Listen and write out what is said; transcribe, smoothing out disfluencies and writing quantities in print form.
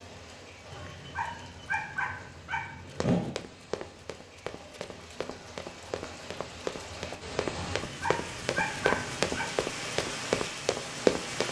(no speech)